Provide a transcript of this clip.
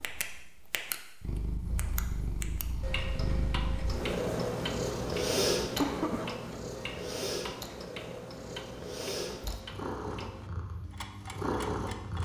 (no speech)